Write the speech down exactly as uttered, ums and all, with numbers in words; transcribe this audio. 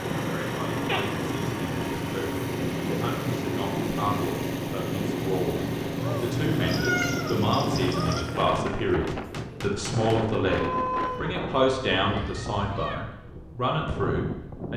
The two fenders, the mild seasoning is far superior to the small of the leg. Bring it close down with the side bone, run it through,